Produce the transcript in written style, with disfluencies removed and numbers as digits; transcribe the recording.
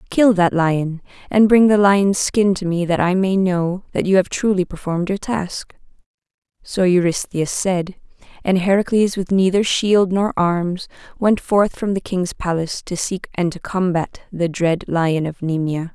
Kill that lion, and bring the lion's skin to me, that I may know that you have truly performed your task." So Eurystheus said, and Heracles, with neither shield nor arms, went forth from the king's palace to seek and to combat the dread lion of Nemea.